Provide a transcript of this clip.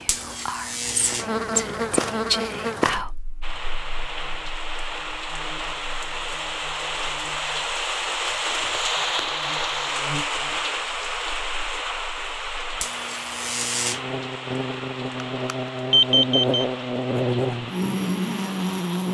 You are listening to DJ Out.